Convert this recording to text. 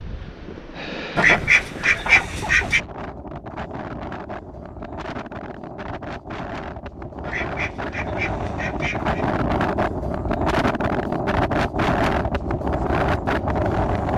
(no speech)